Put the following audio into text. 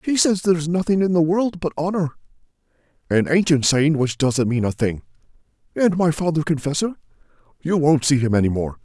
He says there's nothing in the world but honor. An ancient saying which doesn't mean a thing. And my father confessor? You won't see him anymore.